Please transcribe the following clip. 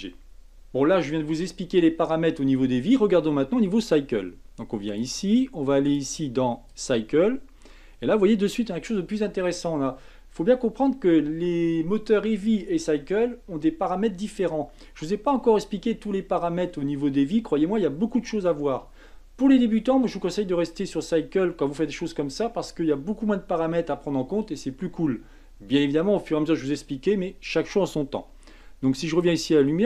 Bon, là, je viens de vous expliquer les paramètres au niveau des vies. Regardons maintenant au niveau cycle. Donc, on vient ici, on va aller ici dans cycle. Et là, vous voyez de suite quelque chose de plus intéressant. Il faut bien comprendre que les moteurs EV et cycle ont des paramètres différents. Je ne vous ai pas encore expliqué tous les paramètres au niveau des vies. Croyez-moi, il y a beaucoup de choses à voir. Pour les débutants, moi, je vous conseille de rester sur cycle quand vous faites des choses comme ça parce qu'il y a beaucoup moins de paramètres à prendre en compte et c'est plus cool. Bien évidemment, au fur et à mesure, je vous ai expliqué, mais chaque chose en son temps. Donc, si je reviens ici à la lumière,